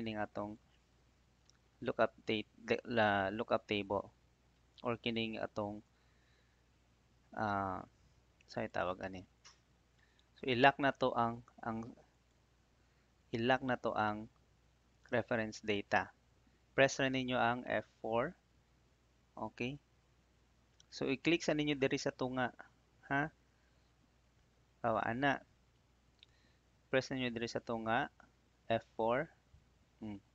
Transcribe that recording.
Kini atong lookup table or kining atong sa tawag ani. So i-lock na to ang reference data. Press na ninyo ang F4. Okay? So i-click sa ninyo diri sa tunga, ha? Ana. Press ninyo diri sa tunga F4.